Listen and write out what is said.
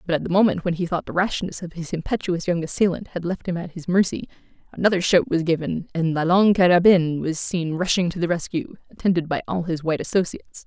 But at the moment when he thought the rashness of his impetuous young assailant had left him at his mercy, another shout was given, and La Longue Carabine was seen rushing to the rescue, attended by all his white associates.